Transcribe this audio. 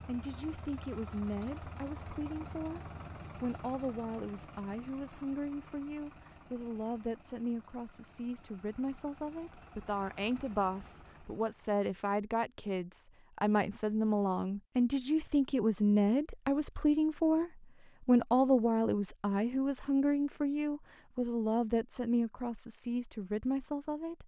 And did you think it was Ned I was pleading for, when all the while it was I who was hungering for you with a love that sent me across the seas to rid myself of it?" "But thar ain't a boss but what said if I'd got kids I might send them along." "And did you think it was Ned I was pleading for, when all the while it was I who was hungering for you with a love that sent me across the seas to rid myself of it?"